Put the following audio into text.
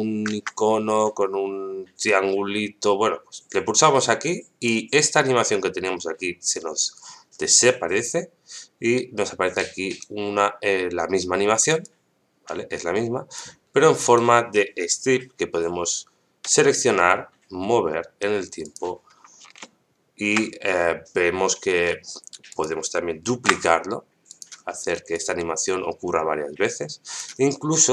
un icono con un triangulito. Bueno, pues le pulsamos aquí y esta animación que teníamos aquí se nos desaparece y nos aparece aquí la misma animación, ¿vale? Es la misma, pero en forma de strip que podemos seleccionar, mover en el tiempo y vemos que podemos también duplicarlo, hacer que esta animación ocurra varias veces, incluso